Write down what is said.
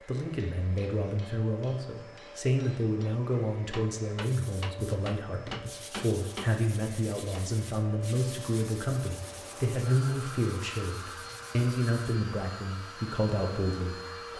The Lincoln men bade Robin farewell also, saying that they would now go on towards their own homes with a light heart, for, having met the outlaws and found them most agreeable company, they had no more fear of sheriff. Standing up in the bracken, he called out boldly,